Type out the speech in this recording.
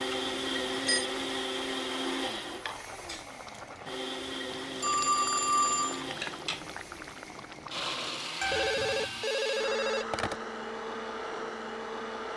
(no speech)